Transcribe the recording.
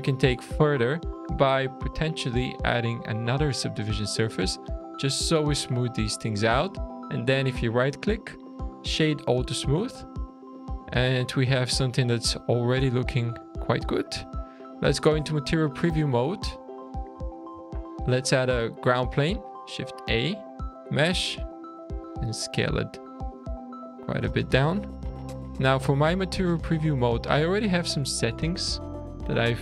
You can take further by potentially adding another subdivision surface, just so we smooth these things out. And then if you right click, shade auto smooth, and we have something that's already looking quite good. Let's go into material preview mode. Let's add a ground plane, Shift A, mesh, and scale it quite a bit down. Now for my material preview mode, I already have some settings that I've